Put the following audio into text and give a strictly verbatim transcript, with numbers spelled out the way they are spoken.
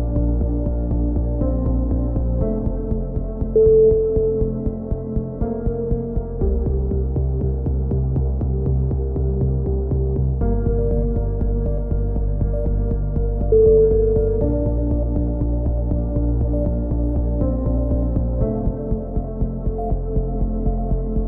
(no speech)